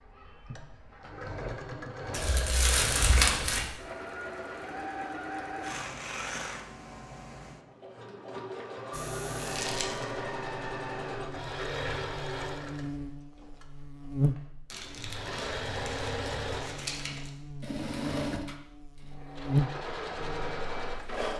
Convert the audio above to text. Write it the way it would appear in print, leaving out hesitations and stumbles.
(no speech)